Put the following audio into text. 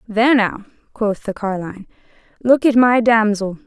"There now," quoth the carline, "look at my damsel,